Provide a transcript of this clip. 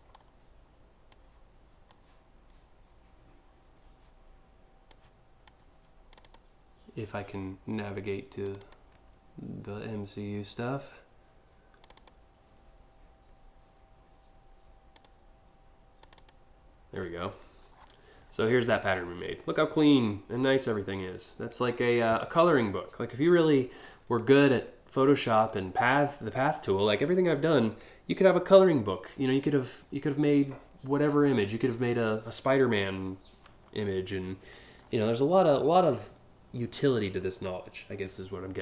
If I can navigate to the MCU stuff. There we go. So here's that pattern we made. Look how clean and nice everything is. That's like a coloring book. Like if you really were good at Photoshop and the path tool, like everything I've done, you could have a coloring book. You know, you could have made whatever image. You could have made a Spider-Man image, and you know, there's a lot of utility to this knowledge, I guess is what I'm getting.